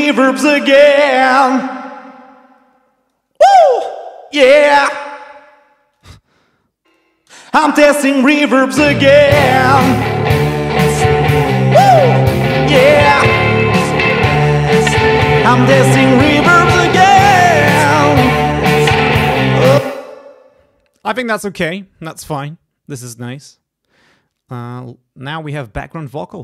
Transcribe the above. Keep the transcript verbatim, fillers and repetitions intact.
reverbs again. Woo! Yeah! I'm testing reverbs again. Woo! Yeah! I'm testing reverbs again. Oh. I think that's okay. That's fine. This is nice. Uh, now we have background vocal.